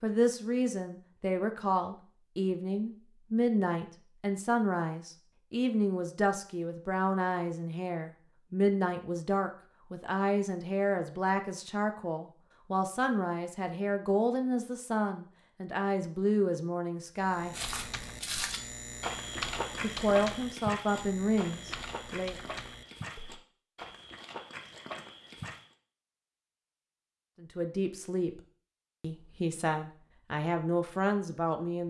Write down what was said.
For this reason they were called evening, midnight, and sunrise. Evening was dusky with brown eyes and hair. Midnight was dark with eyes and hair as black as charcoal, while sunrise had hair golden as the sun and eyes blue as morning sky. He coiled himself up in rings late. Into a deep sleep. He said, "I have no friends about me in